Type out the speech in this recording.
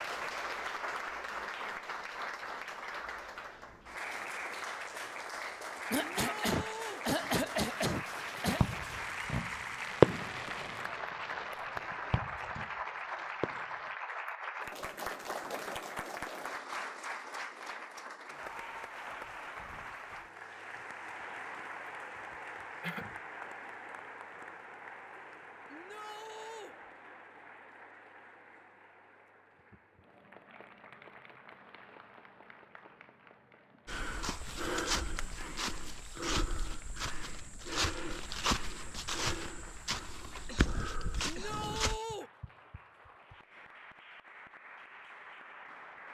(no speech)